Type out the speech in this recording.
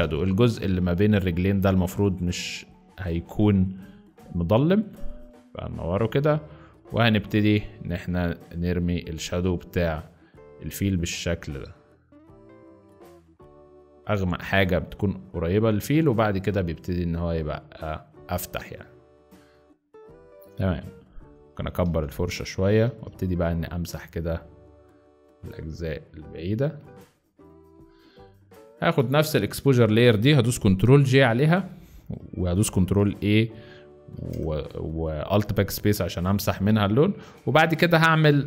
الجزء اللي ما بين الرجلين ده المفروض مش هيكون مظلم، فنوره كده وهنبتدي ان احنا نرمي الشادو بتاع الفيل بالشكل ده. اغمق حاجة بتكون قريبة للفيل وبعد كده بيبتدي ان هو يبقى افتح يعني. تمام، ممكن اكبر الفرشة شوية وابتدي بقى اني امسح كده الاجزاء البعيدة. هاخد نفس الاكسبوجر لاير دي، هدوس كنترول جي عليها وهدوس كنترول اي والت باك سبيس عشان امسح منها اللون، وبعد كده هعمل